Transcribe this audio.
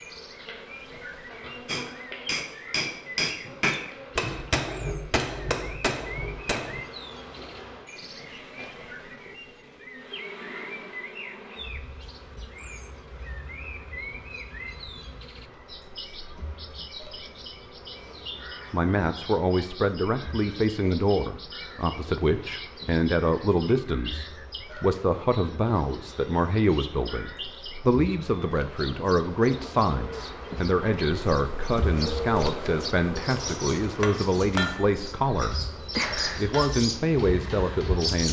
My mats were always spread directly facing the door, opposite which, and at a little distance, was the hut of boughs that Marheyo was building. The leaves of the breadfruit are of great size, and their edges are cut and scalloped as fantastically as those of a lady's lace collar. It was in Fayaway's delicate little hands